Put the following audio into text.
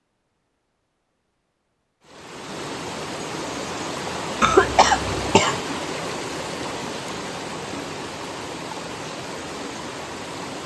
(no speech)